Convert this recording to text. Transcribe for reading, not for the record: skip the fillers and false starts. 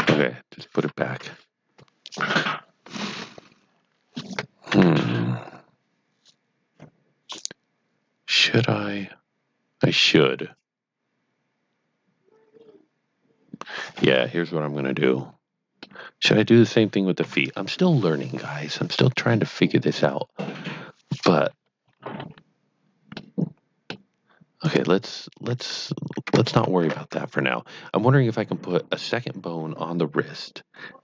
Okay, just put it back. Should I? I should. Yeah, here's what I'm going to do. Should I do the same thing with the feet? I'm still learning, guys. I'm still trying to figure this out. But okay, let's not worry about that for now. I'm wondering if I can put a second bone on the wrist